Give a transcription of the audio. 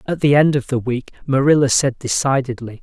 At the end of the week, Marilla said decidedly,